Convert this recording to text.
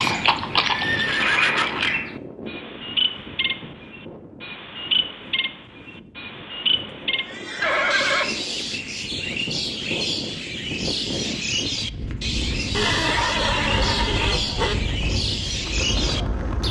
(no speech)